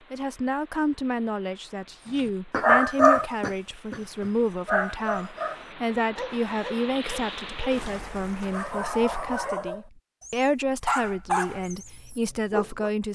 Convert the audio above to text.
It has now come to my knowledge that you lent him your carriage for his removal from town, and that you have even accepted papers from him for safe custody. The heir dressed hurriedly and, instead of going to